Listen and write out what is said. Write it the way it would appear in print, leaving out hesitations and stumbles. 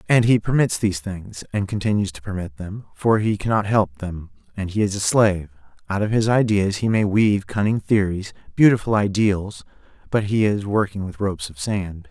And he permits these things, and continues to permit them, for he cannot help them, and he is a slave. Out of his ideas he may weave cunning theories, beautiful ideals, but he is working with ropes of sand.